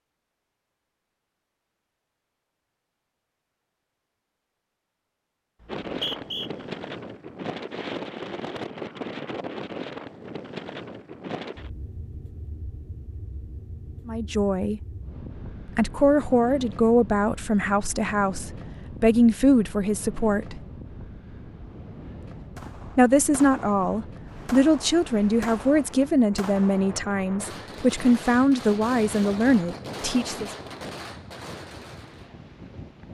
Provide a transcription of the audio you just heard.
My joy. And Korihor did go about from house to house, begging food for his support. Now this is not all. Little children do have words given unto them many times, which confound the wise and the learned, teach this.